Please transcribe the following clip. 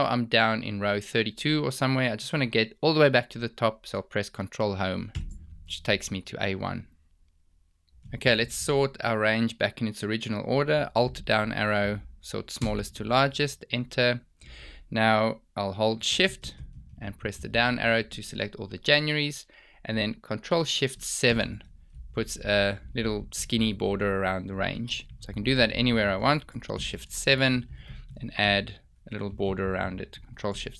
I'm down in row 32 or somewhere. I just want to get all the way back to the top, so I'll press Control Home, which takes me to A1. Okay, let's sort our range back in its original order. Alt down arrow, sort smallest to largest, enter. Now I'll hold Shift and press the down arrow to select all the Januaries, and then Control Shift 7 puts a little skinny border around the range. So I can do that anywhere I want. Control Shift 7 and add a little border around it. Control Shift